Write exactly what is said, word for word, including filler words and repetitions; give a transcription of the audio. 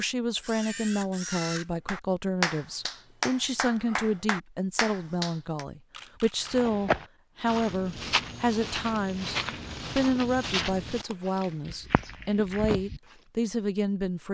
She was frantic and melancholy by quick alternatives. Then she sunk into a deep and settled melancholy, which still, however, has at times been interrupted by fits of wildness, and of late these have again been frequent.